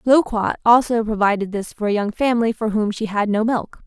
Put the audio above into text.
Loquat also provided this for a young family for whom she had no milk.